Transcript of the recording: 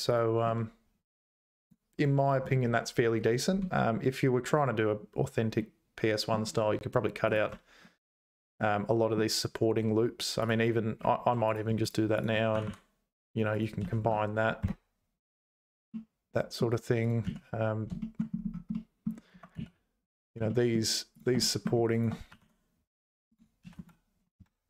So in my opinion, that's fairly decent. If you were trying to do an authentic PS1 style, you could probably cut out a lot of these supporting loops. I mean, even I might even just do that now, and you know, you can combine that sort of thing. You know, these supporting